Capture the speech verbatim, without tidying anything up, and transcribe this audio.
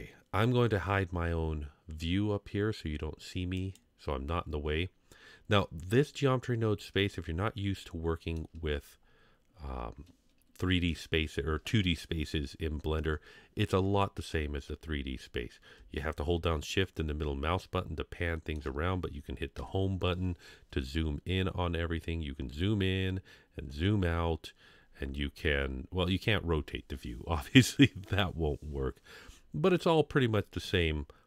I'm going to hide my own view up here so you don't see me, so I'm not in the way. Now, this geometry node space, if you're not used to working with um, three D space or two D spaces in Blender, it's a lot the same as the three D space. You have to hold down Shift and the middle mouse button to pan things around, but you can hit the home button to zoom in on everything. You can zoom in and zoom out, and you can, well, you can't rotate the view. Obviously, that won't work, but it's all pretty much the same